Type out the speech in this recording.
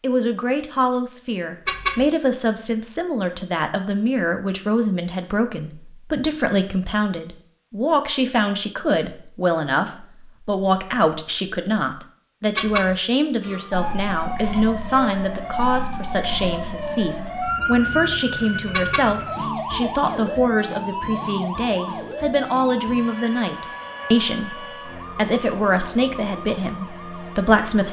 It was a great hollow sphere, made of a substance similar to that of the mirror which Rosamond had broken, but differently compounded. Walk she found she could, well enough, but walk out she could not. That you are ashamed of yourself now is no sign that the cause for such shame has ceased. When first she came to herself, she thought the horrors of the preceding day had been all a dream of the night, as if it were a snake that had bit him. The blacksmith